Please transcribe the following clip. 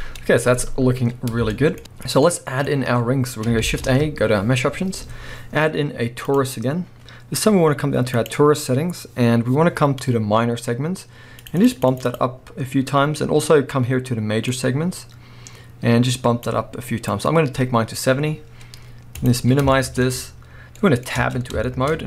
Okay, so that's looking really good. So let's add in our rings. So we're gonna go Shift A, go to our mesh options, add in a torus again. This time we wanna come down to our torus settings and we wanna come to the minor segments and just bump that up a few times, and also come here to the major segments and just bump that up a few times. So I'm gonna take mine to 70 and just minimize this. I'm gonna tab into edit mode